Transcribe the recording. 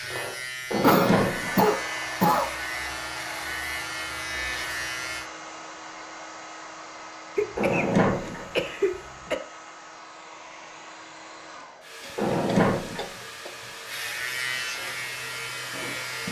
(no speech)